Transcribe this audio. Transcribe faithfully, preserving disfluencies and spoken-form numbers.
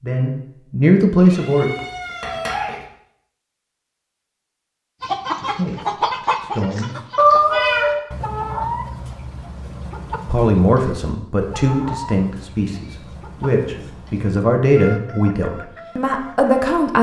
Then, near the place of work. Stones. Polymorphism, but two distinct species, which, because of our data, we don't. Ma, the Count